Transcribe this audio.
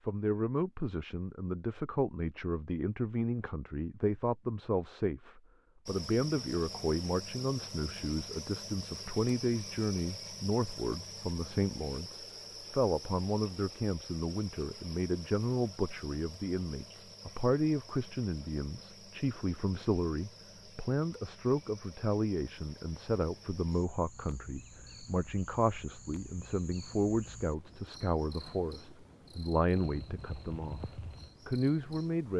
From their remote position and the difficult nature of the intervening country, they thought themselves safe, but a band of Iroquois marching on snowshoes a distance of 20 days' journey northward from the St. Lawrence fell upon one of their camps in the winter and made a general butchery of the inmates. A party of Christian Indians, chiefly from Sillery, planned a stroke of retaliation and set out for the Mohawk country, marching cautiously and sending forward scouts to scour the forest and lie in wait to cut them off. Canoes were made ready